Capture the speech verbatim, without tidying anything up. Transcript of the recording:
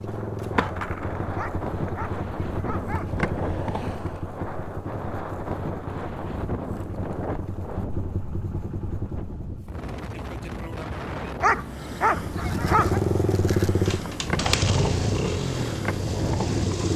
(no speech)